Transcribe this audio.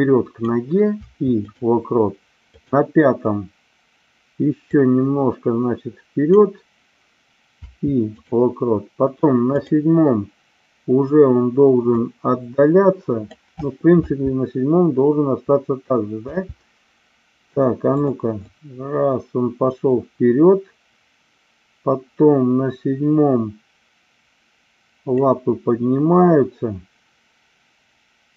вперед к ноге и локрот. На пятом еще немножко, значит, вперед и локрот. Потом на седьмом уже он должен отдаляться. Но в принципе на седьмом должен остаться так же, да? Так, а ну-ка. Раз, он пошел вперед. Потом на седьмом лапы поднимаются.